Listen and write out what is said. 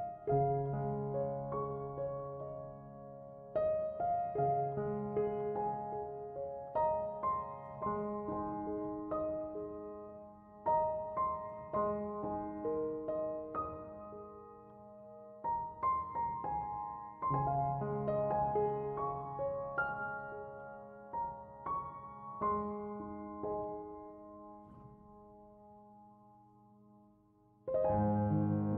(no speech)